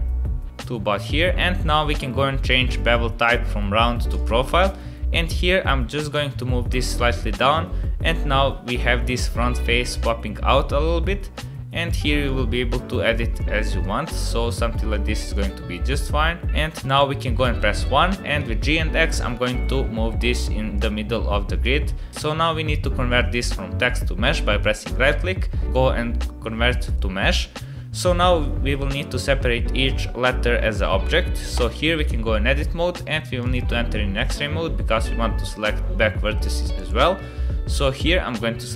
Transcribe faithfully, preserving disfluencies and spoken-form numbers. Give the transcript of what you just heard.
toolbar here, and now we can go and change bevel type from round to profile. And here I'm just going to move this slightly down, and now we have this front face popping out a little bit, and here you will be able to edit as you want, so something like this is going to be just fine. And now we can go and press one, and with G and X I'm going to move this in the middle of the grid. So now we need to convert this from text to mesh by pressing right click, go and convert to mesh. So now we will need to separate each letter as an object. So here we can go in edit mode, and we will need to enter in X-ray mode because we want to select back vertices as well. So here I'm going to